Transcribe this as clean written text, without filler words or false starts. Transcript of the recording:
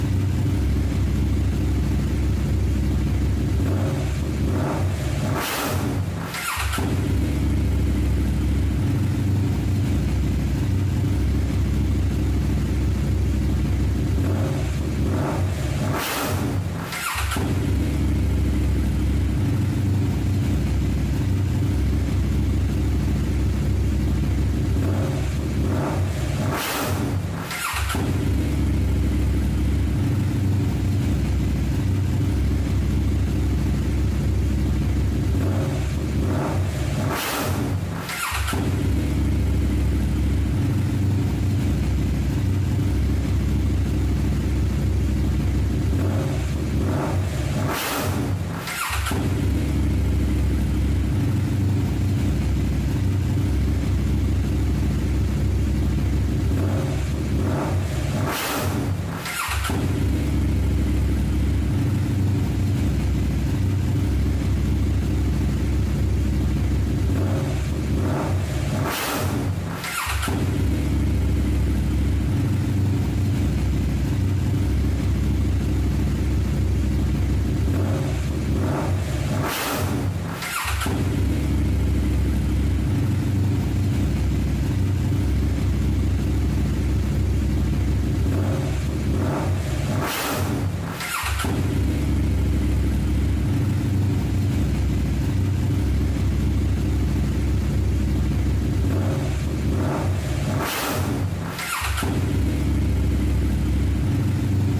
(no speech)